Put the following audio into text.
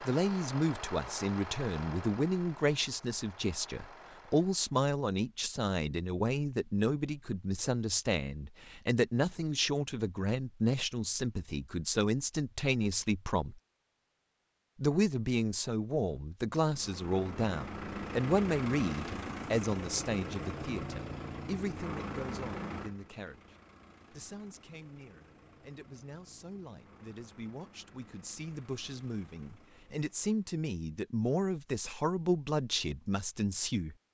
The ladies move to us in return with a winning graciousness of gesture. All smile on each side in a way that nobody could misunderstand, and that nothing short of a grand national sympathy could so instantaneously prompt. The weather being so warm, the glasses are all down, and one may read, as on the stage of a theatre, everything that goes on within the carriage. The sounds came nearer, and it was now so light that as we watched we could see the bushes moving, and it seemed to me that more of this horrible bloodshed must ensue.